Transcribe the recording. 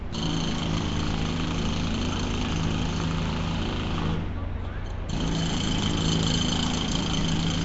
(no speech)